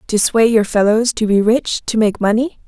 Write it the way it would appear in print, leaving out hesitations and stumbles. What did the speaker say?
To sway your fellows to be rich, to make money?